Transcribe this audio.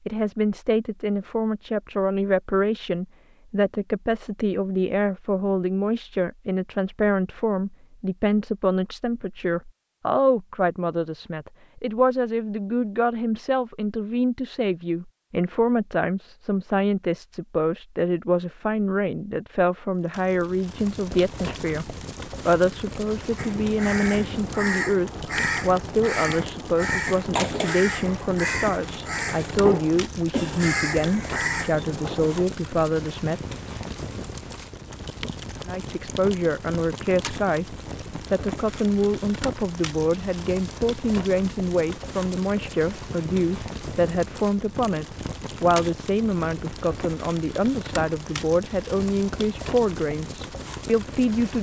It has been stated in a former chapter on evaporation that the capacity of the air for holding moisture in a transparent form depends upon its temperature." "Oh," cried Mother De Smet, "it was as if the good God himself intervened to save you." In former times some scientists supposed that it was a fine rain that fell from the higher regions of the atmosphere. Others supposed it to be an emanation from the earth, while still others supposed it was an exudation from the stars. "I told you we should meet again," shouted the soldier to Father De Smet. Night's exposure under a clear sky that the cotton wool on top of the board had gained 14 grains in weight from the moisture, or dew, that had formed upon it, while the same amount of cotton on the underside of the board had only increased 4 grains. "We'll feed you to